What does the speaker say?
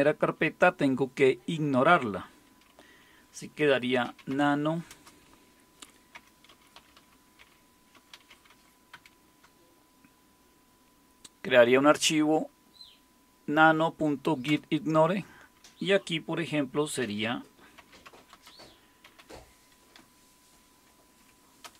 carpeta tengo que ignorarla. Así quedaría nano crearía un archivo nano.gitignore y aquí por ejemplo sería